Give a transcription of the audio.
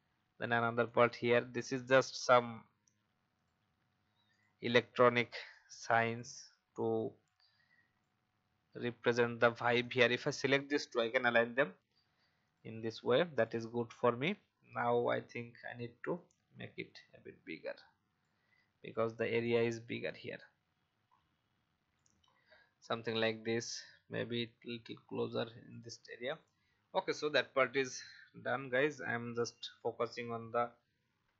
Then another part here, this is just some electronic signs to represent the vibe here. If I select these two, I can align them in this way. That is good for me. Now I think I need to make it a bit bigger because the area is bigger here. Something like this, maybe a little closer in this area. Okay, so that part is done, guys. I am just focusing on the